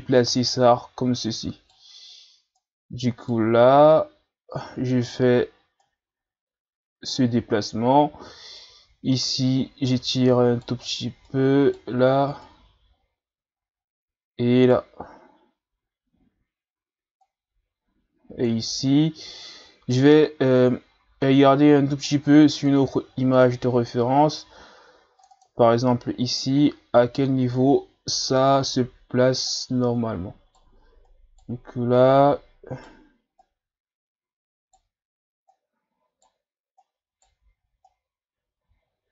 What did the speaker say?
placer ça comme ceci. Du coup là, je fais ce déplacement. Ici, j'étire un tout petit peu là et là. Et ici, je vais regarder un tout petit peu sur une autre image de référence. Par exemple ici, à quel niveau ça se place normalement. Donc là,